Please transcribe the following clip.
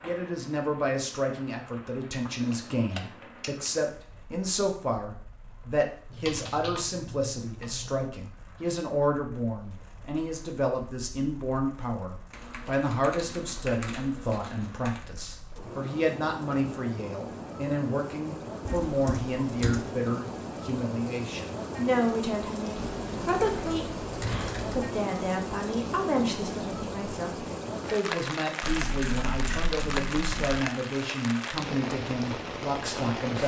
Yet it is never by a striking effort that attention is gained, except in so far that his utter simplicity is striking. He is an orator born, and he has developed this inborn power by the hardest of study and thought and practice. For he had not money for Yale, and in working for more he endured bitter humiliation. No, returned Henry. Probably. But there, Fanny, I'll manage this little thing myself. Holt was met easily when I turned over the Blue Star Navigation Company to him, lock, stock, and